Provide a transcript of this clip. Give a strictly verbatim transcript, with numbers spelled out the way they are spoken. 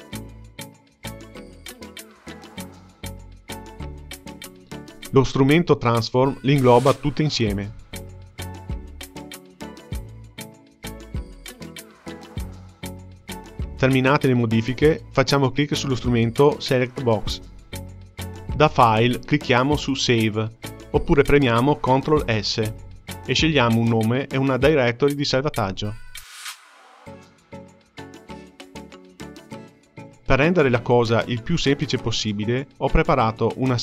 Lo strumento Transform li ingloba tutte insieme. Terminate le modifiche, facciamo clic sullo strumento Select Box. Da File clicchiamo su Save, oppure premiamo control S e scegliamo un nome e una directory di salvataggio. Per rendere la cosa il più semplice possibile, ho preparato una